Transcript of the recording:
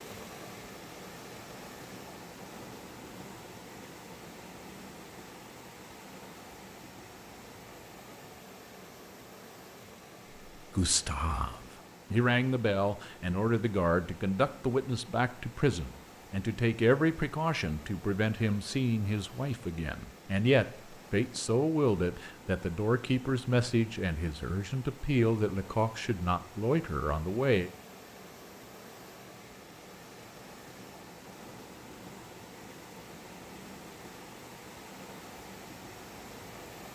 Gustave. He rang the bell and ordered the guard to conduct the witness back to prison and to take every precaution to prevent him seeing his wife again. And yet, fate so willed it that the doorkeeper's message and his urgent appeal that Lecoq should not loiter on the way